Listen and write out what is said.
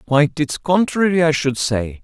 Quite its contrary, I should say.